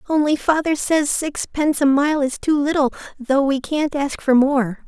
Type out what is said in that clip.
Only father says 6 pence a mile is too little, though we can't ask for more.